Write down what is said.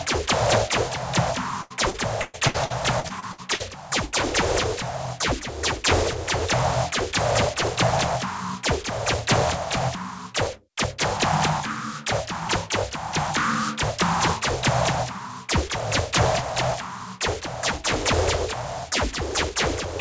(no speech)